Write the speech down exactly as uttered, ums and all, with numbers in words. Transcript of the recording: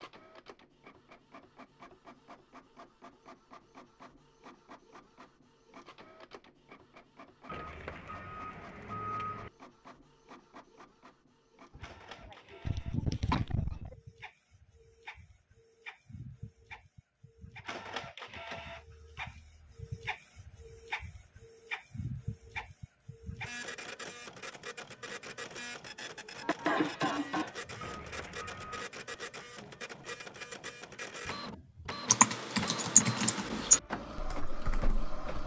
(no speech)